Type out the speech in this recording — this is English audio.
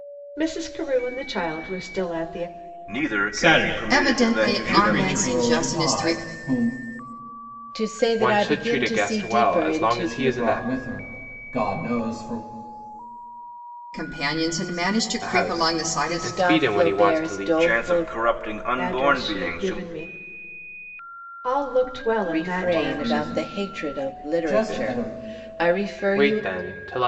Mrs. Carew and the child were still at the... Neither Saturday. Evidently, our man St. Justin is three... To say that I begin to see deeper as long as he is in that... with her. God knows for... companions and managed to creep along the side of the... feed him when he wants to leave. Chance of corrupting unborn beings. All looked well in that vein about the hatred of literature. I refer you... Wait then, till